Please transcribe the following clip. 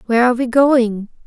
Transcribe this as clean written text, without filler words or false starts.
Where are we going?